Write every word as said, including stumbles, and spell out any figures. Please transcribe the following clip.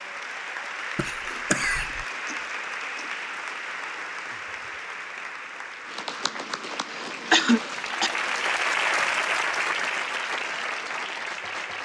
(no speech)